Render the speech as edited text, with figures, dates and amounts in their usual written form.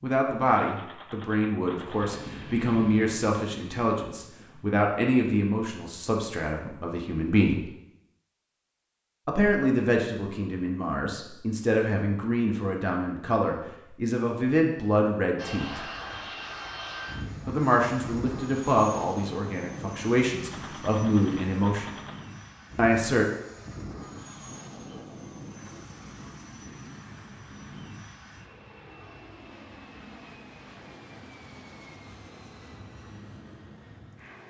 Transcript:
Without the body, the brain would, of course, become a mere selfish intelligence, without any of the emotional substratum of the human being. Apparently, the vegetable kingdom in Mars, instead of having green for a dominant color, is of a vivid blood-red tint. But the Martians were lifted above all these organic fluctuations of mood and emotion. I assert